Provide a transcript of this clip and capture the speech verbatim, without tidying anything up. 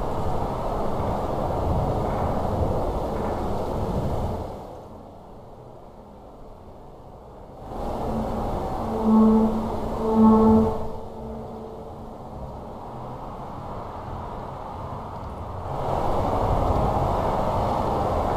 (no speech)